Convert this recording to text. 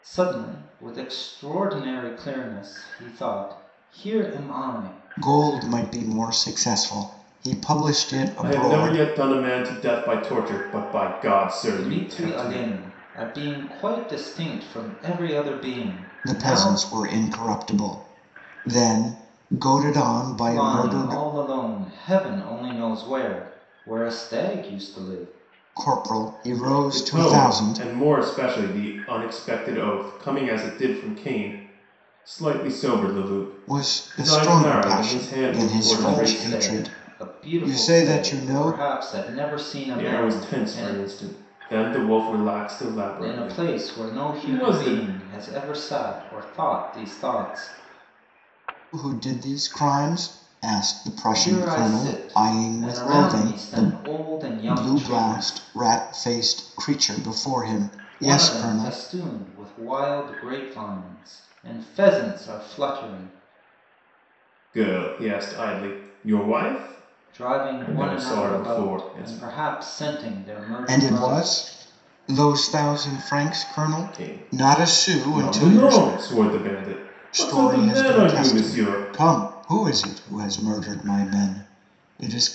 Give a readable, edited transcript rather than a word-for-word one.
Suddenly, with extraordinary clearness, he thought, "Here am I." Gold might be more successful. He published it abroad. I have never yet done a man to death by torture, but by God, sir, Dimitri Aline, a being quite distinct from every other being. The peasants were incorruptible. Then, goaded on by a murdered... all alone, heaven only knows where a stag used to live. Corporal, he rose to 1,000. And more especially the unexpected oath, coming as it did from Cain, slightly sobered Leloup. Was a stronger passion in his French hatred. You say that you know? Perhaps I've never seen a man. The air was tense for an instant. Then the wolf relaxed elaborately. In a place where no human being has ever sat or thought these thoughts. Who did these crimes? Asked the Prussian colonel, eyeing with loathing the blue-bloused, rat-faced creature before him. Yes, Colonel. Festooned with wild grapevines, and pheasants are fluttering. Girl, he asked idly, your wife? Driving one another about, and perhaps scenting their murder. And it was? Those 1,000 francs, Colonel? Not a sou until you... No, swore the bandit. Story has been tested. Come, who is it who has murdered my men? It is